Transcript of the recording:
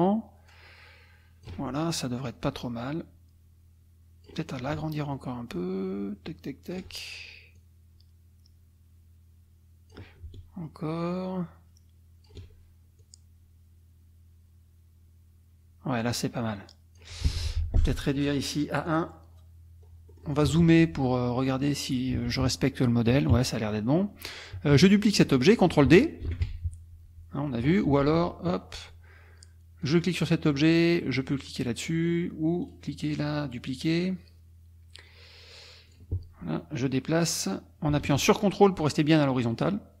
Voilà, ça devrait être pas trop mal. Peut-être à l'agrandir encore un peu. Tac, tac, tac. Encore. Ouais, là c'est pas mal. Peut-être réduire ici à 1. On va zoomer pour regarder si je respecte le modèle. Ouais, ça a l'air d'être bon. Je duplique cet objet, CTRL D. Hein, on a vu. Ou alors, hop, je clique sur cet objet, je peux cliquer là-dessus, ou cliquer là, dupliquer. Voilà, je déplace en appuyant sur CTRL pour rester bien à l'horizontale.